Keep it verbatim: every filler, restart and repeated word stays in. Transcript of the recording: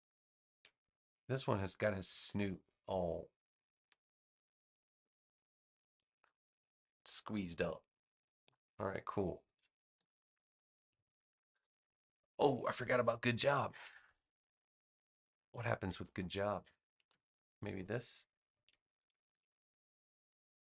This one has got his snoot all squeezed up. All right, cool. Oh, I forgot about good job. What happens with good job? Maybe this?